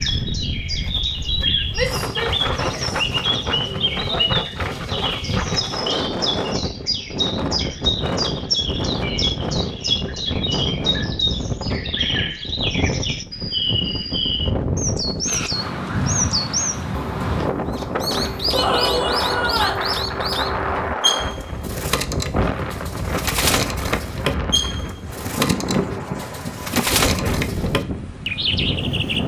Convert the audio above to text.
(no speech)